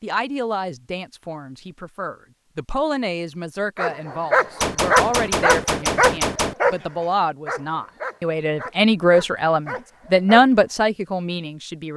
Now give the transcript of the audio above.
the idealized dance forms he preferred. The Polonaise, mazurka, and valse were already there for young piano, but the ballade was not. Of any grosser elements, that none but psychical meanings should be